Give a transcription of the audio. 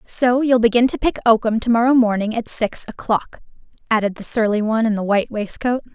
So you'll begin to pick oakum tomorrow morning at 6 o'clock, added the surly one in the white waistcoat.